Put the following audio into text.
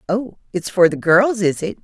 Oh, it's for the girls, is it?